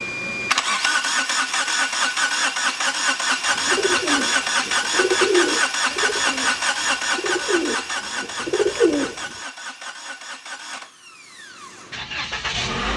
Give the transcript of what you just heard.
(no speech)